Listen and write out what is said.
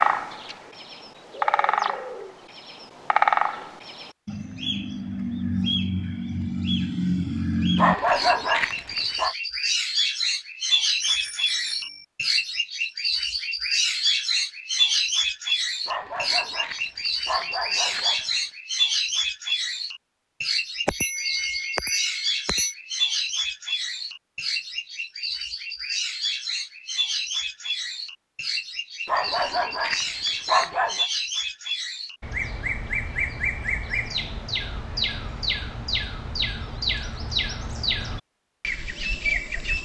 (no speech)